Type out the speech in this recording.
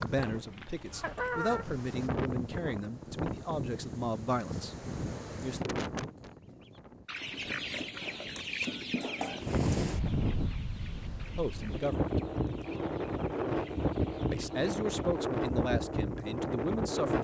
banners or pickets without permitting the women carrying them to be the objects of mob violence. Post in the government. As your spokesman in the last campaign to the women's suffrage